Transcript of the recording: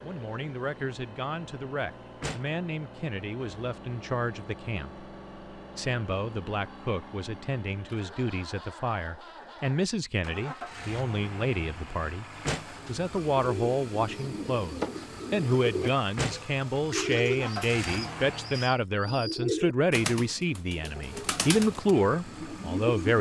One morning, the wreckers had gone to the wreck. A man named Kennedy was left in charge of the camp. Sambo, the black cook, was attending to his duties at the fire, and Mrs. Kennedy, the only lady of the party, was at the waterhole washing clothes. Men who had guns, Campbell, Shea, and Davy, fetched them out of their huts and stood ready to receive the enemy. Even McClure, although very